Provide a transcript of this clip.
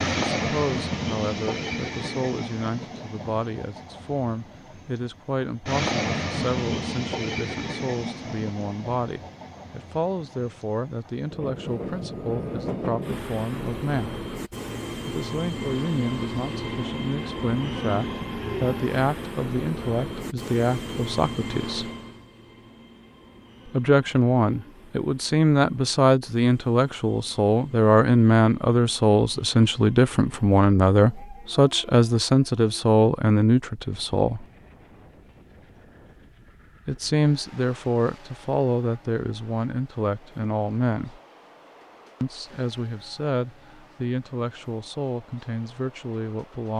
Suppose, however, that the soul is united to the body as its form, it is quite impossible for several essentially different souls to be in one body. It follows, therefore, that the intellectual principle is the proper form of man. This length or union does not sufficiently explain the fact that the act of the intellect is the act of Socrates. Objection 1. It would seem that besides the intellectual soul, there are in man other souls essentially different from one another, such as the sensitive soul and the nutritive soul. It seems, therefore, to follow that there is one intellect in all men. Hence, as we have said, the intellectual soul contains virtually what belongs